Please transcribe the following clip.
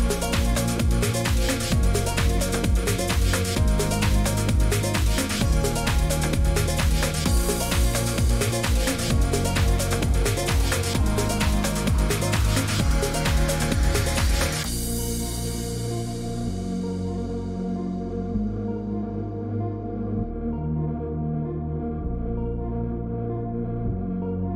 (no speech)